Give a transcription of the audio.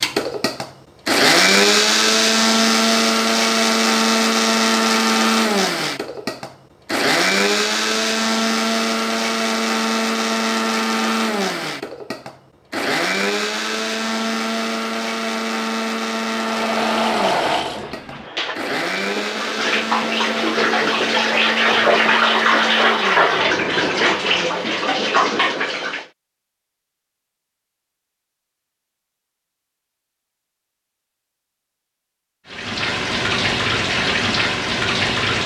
(no speech)